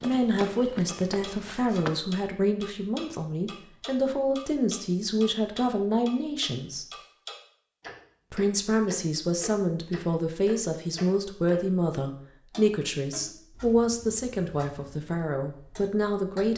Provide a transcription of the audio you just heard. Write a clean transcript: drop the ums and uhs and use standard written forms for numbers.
Men have witnessed the death of pharaohs who had reigned a few months only, and the fall of dynasties which had governed 9 nations. Prince Rameses was summoned before the face of his most worthy mother, Nikotris, who was the second wife of the pharaoh, but now the great